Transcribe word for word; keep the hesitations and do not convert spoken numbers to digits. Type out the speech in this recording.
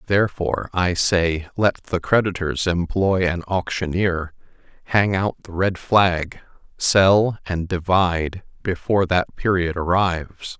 Therefore, I say, let the creditors employ an auctioneer, hang out the red flag, sell and divide before that period arrives.